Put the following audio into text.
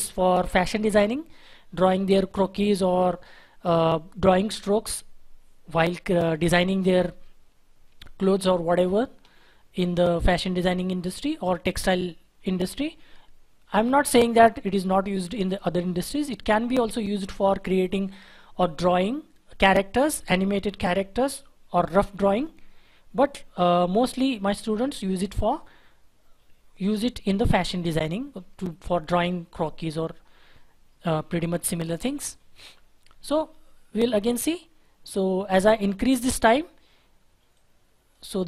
for fashion designing, drawing their croquis or drawing strokes while designing their clothes or whatever in the fashion designing industry or textile industry. I'm not saying that it is not used in the other industries. It can be also used for creating or drawing characters, animated characters or rough drawing, but mostly my students use it in the fashion designing for drawing croquis or pretty much similar things. So we'll again see. So as I increase this time, so